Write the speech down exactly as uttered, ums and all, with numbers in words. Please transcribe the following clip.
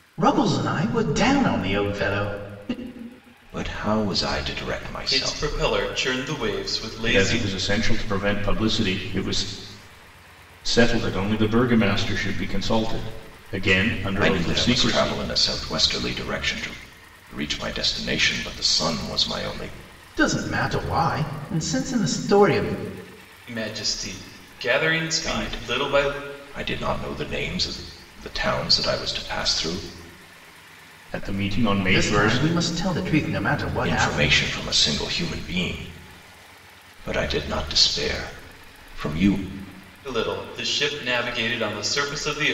Ruggles and I were down on the old fellow. But how was I to direct myself? Its propeller churned the waves with lazy... As it was essential to prevent publicity, it was settled that only the Burgomaster should be consulted. Again, under oath of secrecy. I must travel in a southwesterly direction to reach my destination, but the sun was my only... Doesn't matter why, and since in the story of... Majesty, gathering speed little by little... I did not know the names of the towns that I was to pass through. At the meeting on May first... we must tell the truth no matter what information happened. From a single human being. But I did not despair. From you. A little, the ship navigated on the surface of the